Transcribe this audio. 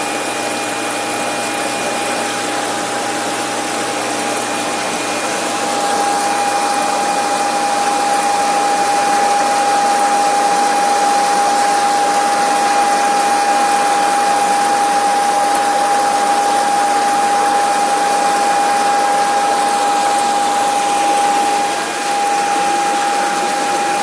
(no speech)